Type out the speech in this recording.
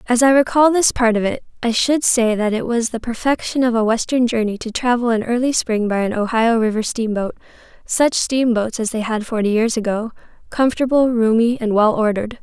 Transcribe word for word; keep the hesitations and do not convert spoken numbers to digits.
As I recall this part of it, I should say that it was the perfection of a western journey to travel in early spring by an Ohio River steamboat, such steamboats as they had forty years ago, comfortable, roomy, and well-ordered.